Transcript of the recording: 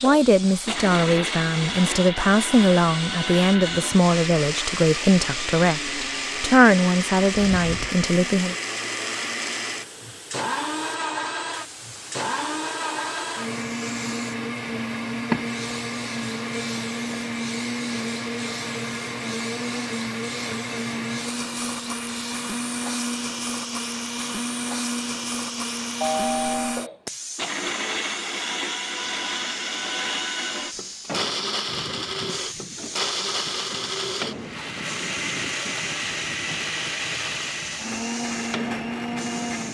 Why did Mrs. Dollery's van, instead of passing along at the end of the smaller village to Great Hintock direct, turn one Saturday night into Little Hill?